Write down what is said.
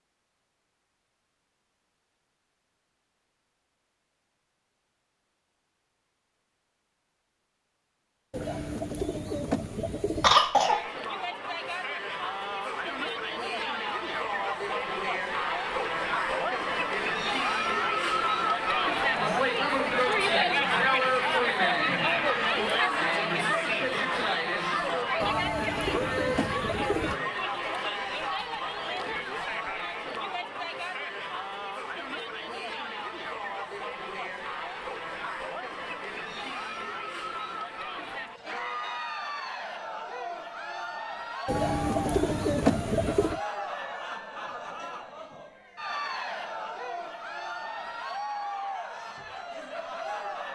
(no speech)